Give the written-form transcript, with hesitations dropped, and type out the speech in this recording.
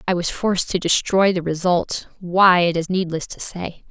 I was forced to destroy the result. Why, it is needless to say.